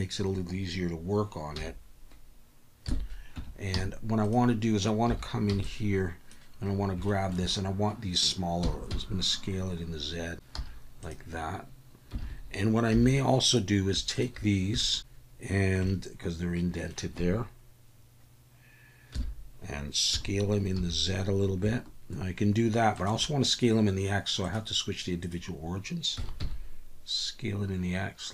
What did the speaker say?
Makes it a little easier to work on it. And what I want to do is I want to come in here and I want to grab this, and I want these smaller. I'm just going to scale it in the Z like that. And what I may also do is take these, and because they're indented there, and scale them in the Z a little bit. Now I can do that, but I also want to scale them in the X, so I have to switch to individual origins. Scale it in the X